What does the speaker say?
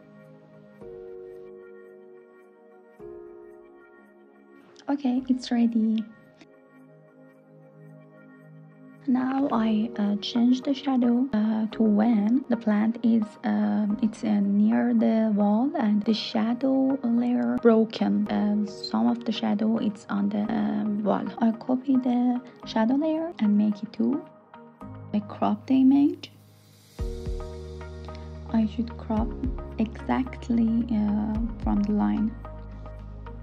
Okay, it's ready. Now I change the shadow to when the plant is near the wall and the shadow layer broken. Some of the shadow it's on the wall. I copy the shadow layer and make it 2. I crop the image. I should crop exactly from the line.